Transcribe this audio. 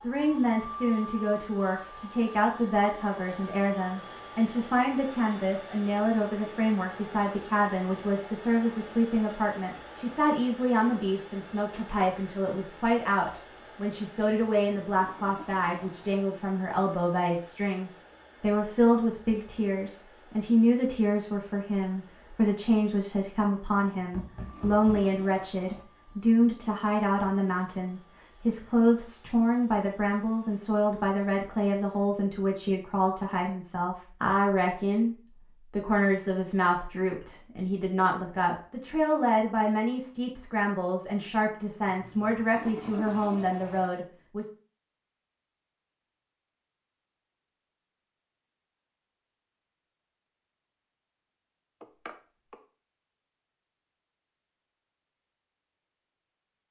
Spring meant soon to go to work, to take out the bed covers and air them, and to find the canvas and nail it over the framework beside the cabin which was to serve as a sleeping apartment. She sat easily on the beast and smoked her pipe until it was quite out, when she stowed it away in the black cloth bag which dangled from her elbow by its strings. They were filled with big tears, and he knew the tears were for him, for the change which had come upon him, lonely and wretched, doomed to hide out on the mountain, his clothes torn by the brambles and soiled by the red clay of the holes into which he had crawled to hide himself. "I reckon." The corners of his mouth drooped, and he did not look up. The trail led by many steep scrambles and sharp descents more directly to her home than the road, which